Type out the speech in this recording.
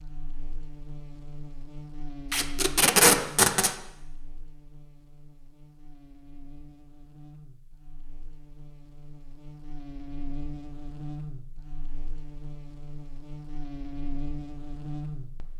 (no speech)